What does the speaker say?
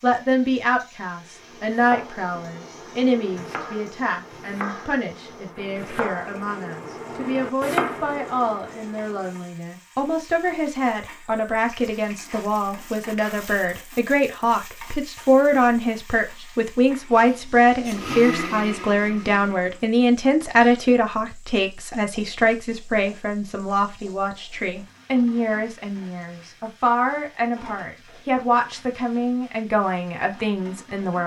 Let them be outcasts and night prowlers, enemies to be attacked and punished if they appear among us, to be avoided by all in their loneliness. Almost over his head, on a bracket against the wall, was another bird, a great hawk, pitched forward on his perch, with wings widespread and fierce eyes glaring downward, in the intense attitude a hawk takes as he strikes his prey from some lofty watch tree. And years, afar and apart, he had watched the coming and going of things in the world.